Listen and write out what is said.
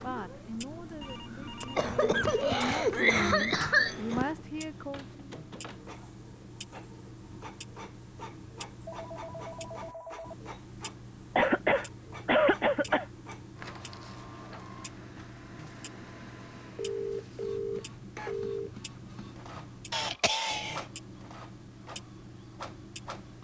But in order that you must hear cold.